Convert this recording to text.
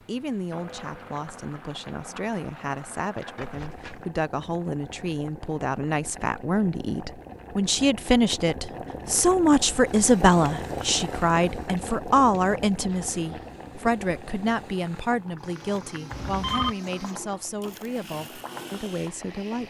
Even the old chap lost in the bush in Australia had a savage with him who dug a hole in a tree and pulled out a nice fat worm to eat. When she had finished it, "So much for Isabella," she cried, "and for all our intimacy." Frederick could not be unpardonably guilty, while Henry made himself so agreeable, with a way so delightful.